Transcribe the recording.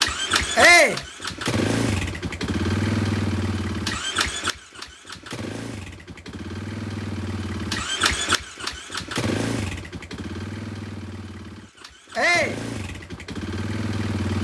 ¡Eh! ¡Eh!